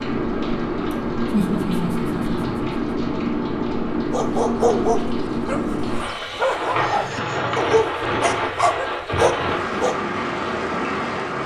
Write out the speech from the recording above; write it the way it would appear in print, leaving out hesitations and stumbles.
(no speech)